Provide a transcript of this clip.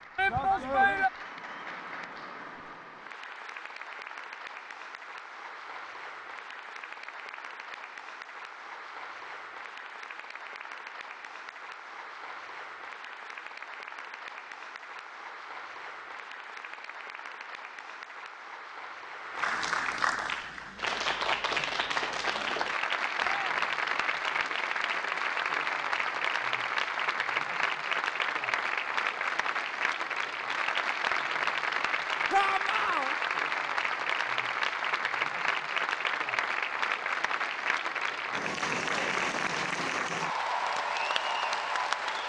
(no speech)